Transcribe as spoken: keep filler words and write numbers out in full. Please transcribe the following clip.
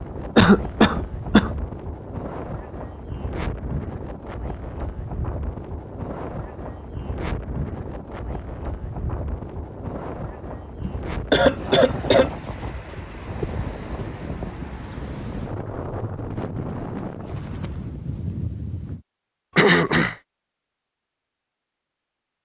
(no speech)